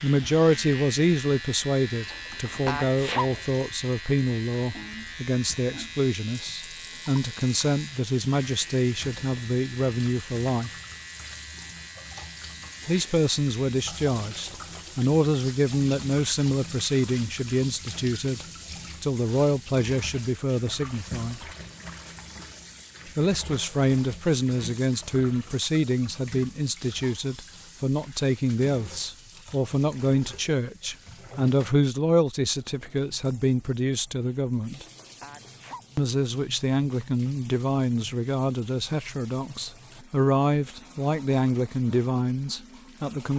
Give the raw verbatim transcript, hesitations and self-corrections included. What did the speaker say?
The majority was easily persuaded to forego all thoughts of a penal law against the exclusionists, and to consent that His Majesty should have the revenue for life. These persons were discharged, and orders were given that no similar proceeding should be instituted till the royal pleasure should be further signified. The list was framed of prisoners against whom proceedings had been instituted for not taking the oaths, or for not going to church, and of whose loyalty certificates had been produced to the government. Premises which the Anglican divines regarded as heterodox arrived, like the Anglican divines, at the